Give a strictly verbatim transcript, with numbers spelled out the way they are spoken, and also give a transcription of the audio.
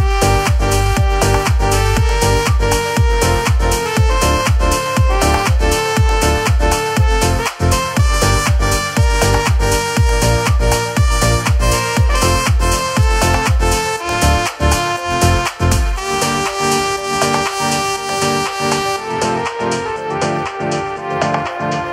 (no speech)